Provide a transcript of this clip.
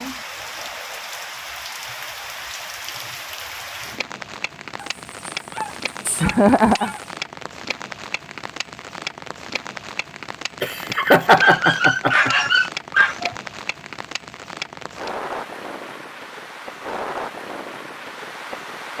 (no speech)